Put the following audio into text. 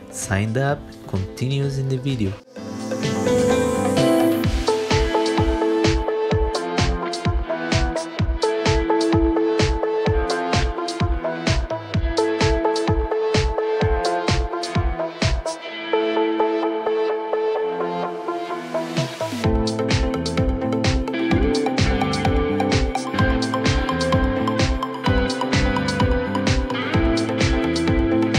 Signed up continues in the video.